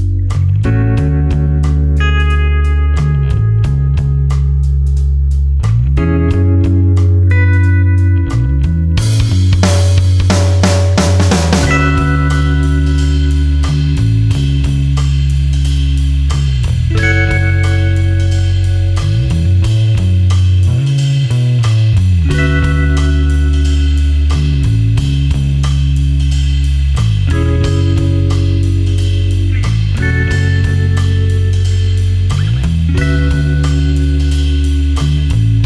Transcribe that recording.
(no speech)